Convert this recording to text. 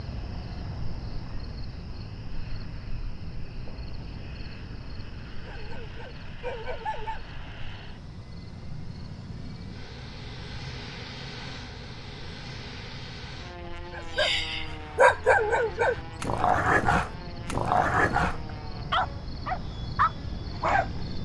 (no speech)